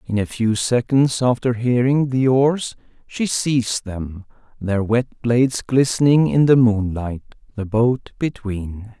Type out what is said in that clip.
In a few seconds after hearing the oars, she seized them, their wet blades glistening in the moonlight, the boat between.